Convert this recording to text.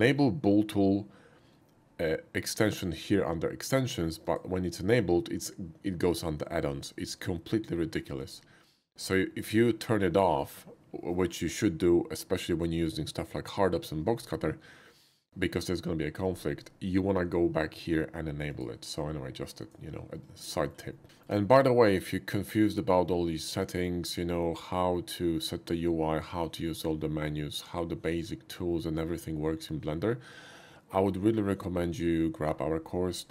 enable bool tool extension here under extensions, but when it's enabled, it goes under add-ons. It's completely ridiculous. So if you turn it off, which you should do, especially when you're using stuff like Hardops and Boxcutter, because there's going to be a conflict, you want to go back here and enable it. So anyway, just a side tip. And by the way, if you're confused about all these settings, how to set the UI, how to use all the menus, how the basic tools and everything works in Blender, I would really recommend you grab our course.